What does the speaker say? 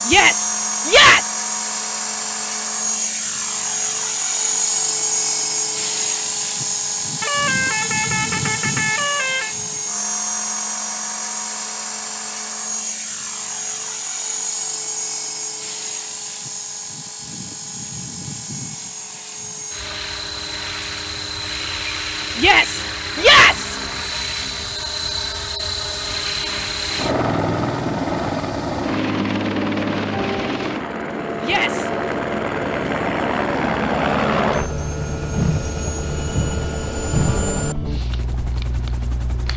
Yes! Yes! Yes! Yes! Yes!